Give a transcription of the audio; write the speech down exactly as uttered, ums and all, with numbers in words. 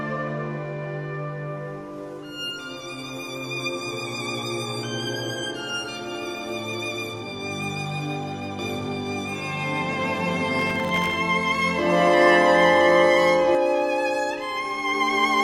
(no speech)